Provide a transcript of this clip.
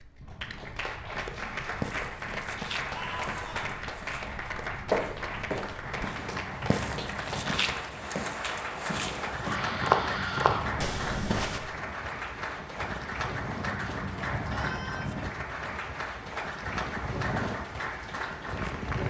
(no speech)